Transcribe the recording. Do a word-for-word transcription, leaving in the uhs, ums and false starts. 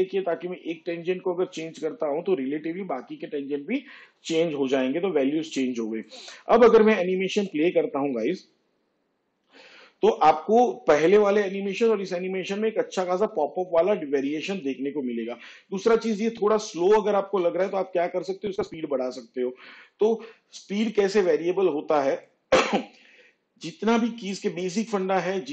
देखिए, ताकि मैं एक टेंजेंट को अगर चेंज करता हूं तो रिलेटिवली बाकी के टेंजेंट भी चेंज हो जाएंगे, तो वैल्यूज चेंज हो गए। अब अगर मैं एनिमेशन प्ले करता हूं गाइस, तो आपको पहले वाले एनिमेशन और इस एनिमेशन में एक अच्छा खासा पॉपअप वाला वेरिएशन देखने को मिलेगा। दूसरा चीज, ये थोड़ा स्लो अगर आपको लग रहा है तो आप क्या कर सकते हो, इसका स्पीड बढ़ा सकते हो। तो स्पीड कैसे वेरिएबल होता है, जितना भी कीज के बेसिक फंडा है,